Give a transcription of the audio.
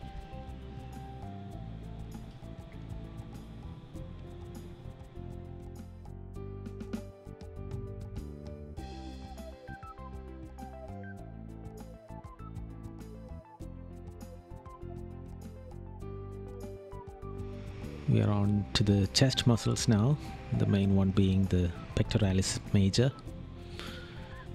We are on to the chest muscles now, the main one being the pectoralis major.